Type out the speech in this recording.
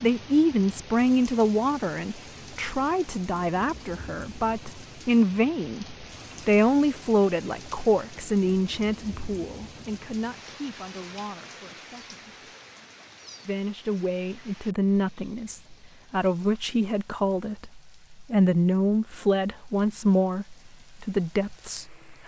They even sprang into the water and tried to dive after her, but in vain. They only floated like corks in the enchanted pool, and could not keep under water for a second. Vanished away into the nothingness out of which he had called it, and the gnome fled once more to the depths